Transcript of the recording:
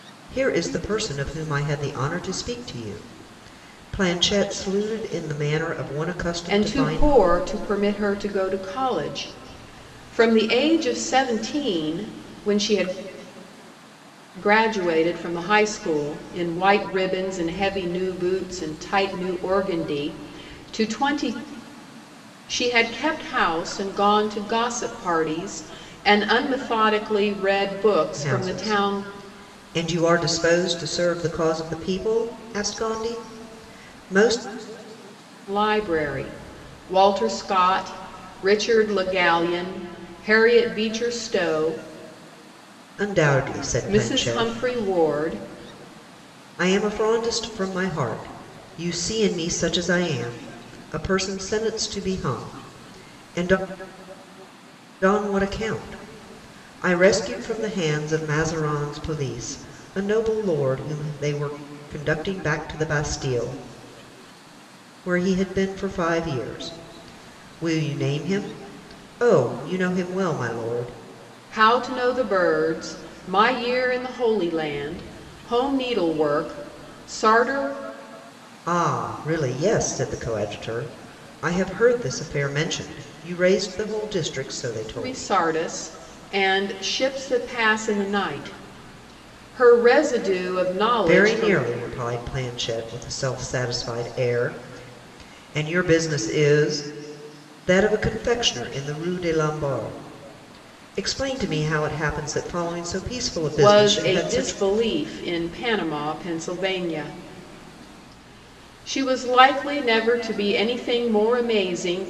Here is the person of whom I had the honor to speak to you." Planchette saluted in the manner of one accustomed to find... And too poor to permit her to go to college. From the age of 17, when she had graduated from the high school in white ribbons and heavy new boots and tight new organdy, to 20, she had kept house and gone to gossip parties and unmethodically read books from the town. "And you are disposed to serve the cause of the people?" asked Gandhi. "Most library. Walter Scott, Richard Le Gallienne, Harriet Beecher Stowe." "Undoubtedly," said Planchette. "Mrs. Humphrey Ward." "I am a Frondist from my heart. You see in me such as I am, a person sentenced to be hung. And on what account? I rescued from the hands of Mazarin's police a noble lord whom they were conducting back to the Bastille, where he had been for 5 years. Will you name him? Oh, you know him well, my lord." "How to Know the Birds," "My Year in the Holy Land," "Home Needlework," "Sartor." "Ah, really, yes," said the coadjutor. "I have heard this affair mentioned. You raised the whole district, so they told me." "Sardis," and "Ships That Pass in the Night." Her residue of knowledge... "Very nearly," replied Planchette with a self-satisfied air. "And your business is?" "That of a confectioner in the Rue des Lombards." "Explain to me how it happens that following so peaceful a business..." Was a disbelief in Panama, Pennsylvania. She was likely never to be anything more amazing